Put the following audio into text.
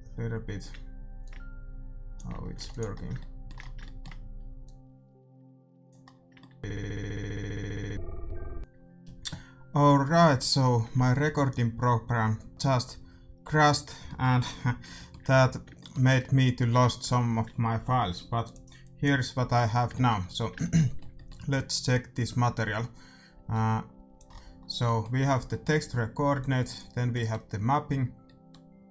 Wait a bit. Oh, it's working. Alright, so my recording program just crashed and that made me to lost some of my files, but here's what I have now. So let's check this material. So we have the text coordinate, then we have the mapping,